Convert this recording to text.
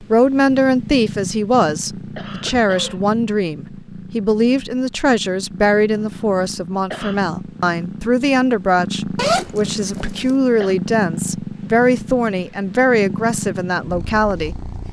Roadmender and thief as he was, he cherished one dream. He believed in the treasures buried in the forest of Montfermeil. Through the underbrush, which is peculiarly dense, very thorny, and very aggressive in that locality,